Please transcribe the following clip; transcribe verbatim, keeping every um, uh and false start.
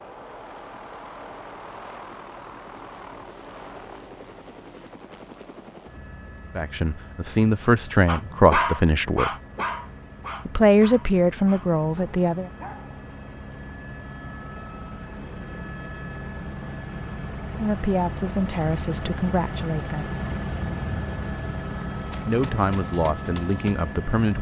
Action of seeing the first train cross the finished work. The players appeared from the grove at the other. On the piazzas and terraces to congratulate them. No time was lost in linking up the permanent